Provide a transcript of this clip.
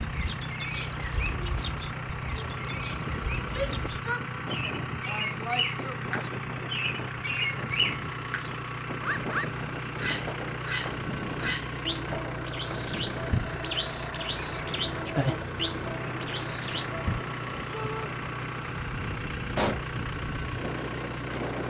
(no speech)